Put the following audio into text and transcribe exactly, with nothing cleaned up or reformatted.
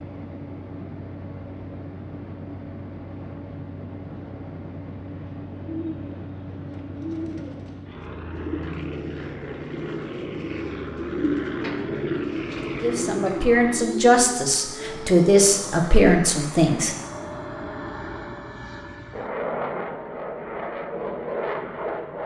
Give some appearance of justice to this appearance of things.